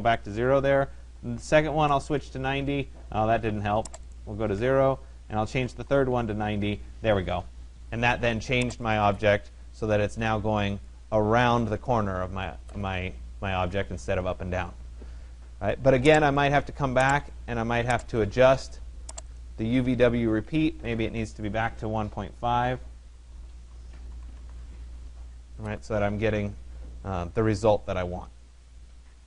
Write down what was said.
back to 0 there. And the second one I'll switch to 90. Oh, that didn't help. We'll go to 0, and I'll change the third one to 90. There we go. And that then changed my object so that it's now going around the corner of my object instead of up and down. Right? But again, I might have to come back, and I might have to adjust the UVW repeat. Maybe it needs to be back to 1.5. Right, so that I'm getting the result that I want.